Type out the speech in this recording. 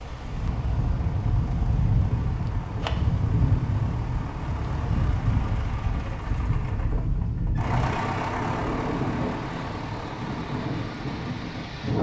(no speech)